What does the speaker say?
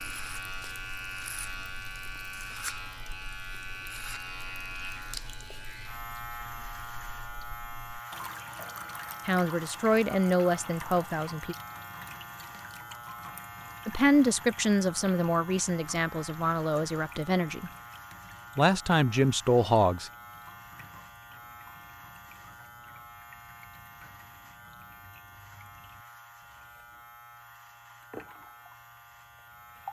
Towns were destroyed and no less than 12,000 people. Append descriptions of some of the more recent examples of Mauna Loa's eruptive energy. Last time Jim stole hogs.